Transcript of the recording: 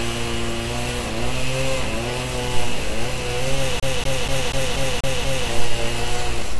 (no speech)